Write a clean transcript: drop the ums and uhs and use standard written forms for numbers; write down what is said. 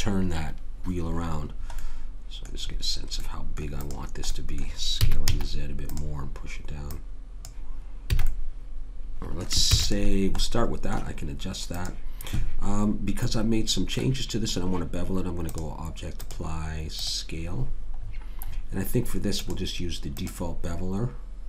turn that wheel around. So I just get a sense of how big I want this to be. Scaling the Z a bit more and push it down. Or let's say we'll start with that. I can adjust that. Because I made some changes to this and I want to bevel it, I'm going to go Object, Apply, Scale. And I think for this we'll just use the default beveler.